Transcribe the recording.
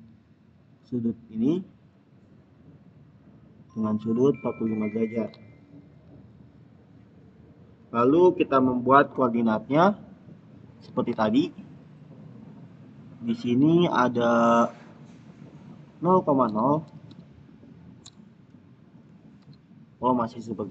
sudut ini dengan sudut 45 derajat. Lalu kita membuat koordinatnya seperti tadi. Di sini ada 0,0. Oh, masih sebagai